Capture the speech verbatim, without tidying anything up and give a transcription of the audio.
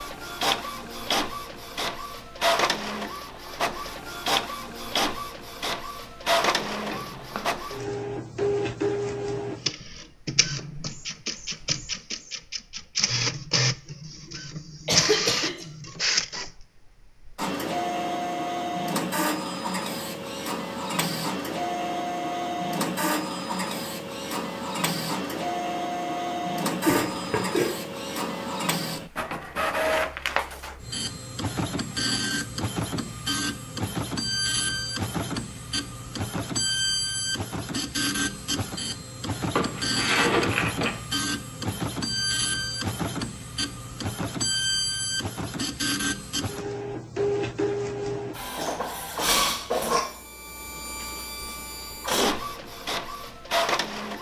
(no speech)